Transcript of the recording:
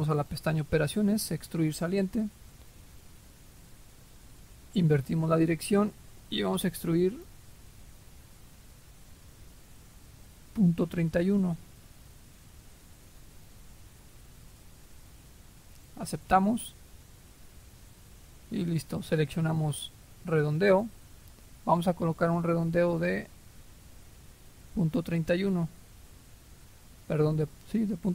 Vamos a la pestaña operaciones, extruir saliente, invertimos la dirección y vamos a extruir punto 31. Aceptamos y listo. Seleccionamos redondeo, vamos a colocar un redondeo de punto 31, perdón, de punto